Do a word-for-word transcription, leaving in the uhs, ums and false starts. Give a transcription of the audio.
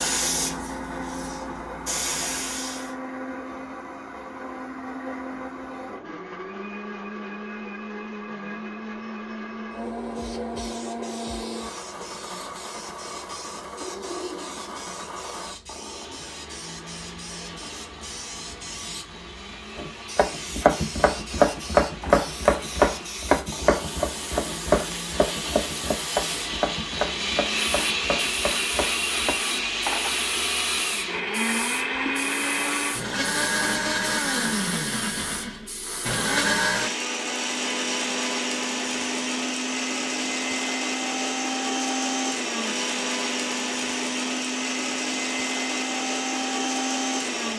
(no speech)